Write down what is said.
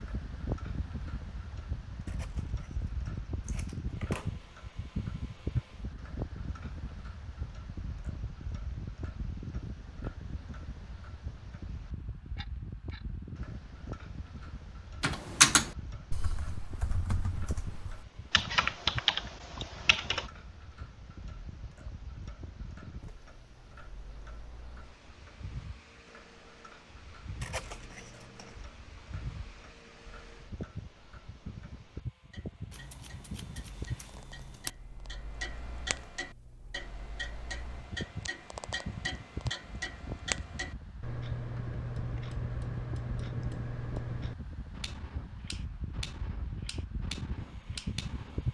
(no speech)